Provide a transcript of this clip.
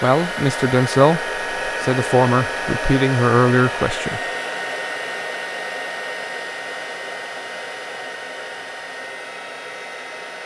"Well, Mr. Denzil," said the former, repeating her earlier question.